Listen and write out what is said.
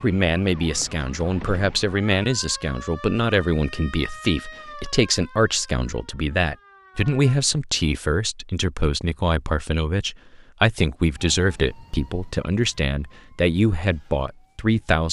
Every man may be a scoundrel, and perhaps every man is a scoundrel, but not everyone can be a thief. It takes an arch-scoundrel to be that. Didn't we have some tea first? Interposed Nikolai Parfenovich. I think we've deserved it, people, to understand that you had bought 3,000